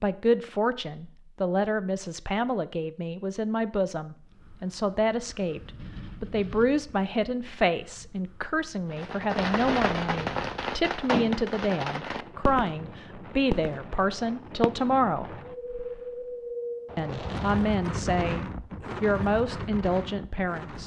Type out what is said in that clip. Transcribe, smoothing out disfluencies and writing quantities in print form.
By good fortune, the letter Mrs. Pamela gave me was in my bosom, and so that escaped. But they bruised my head and face, and cursing me for having no more money, tipped me into the dam, crying, "Be there, parson, till tomorrow." And amen say, your most indulgent parents.